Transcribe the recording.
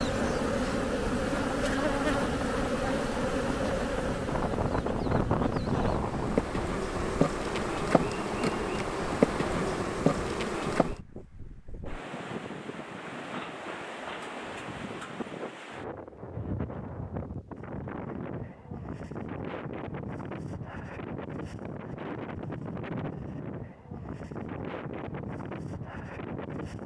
(no speech)